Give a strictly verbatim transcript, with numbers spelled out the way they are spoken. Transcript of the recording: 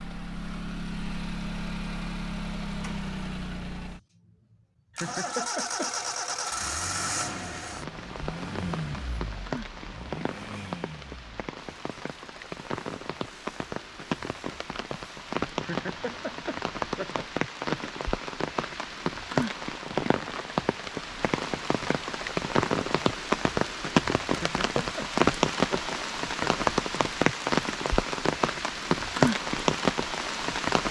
(no speech)